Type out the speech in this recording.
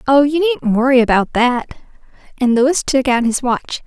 Oh, you needn't worry about that. And Louis took out his watch.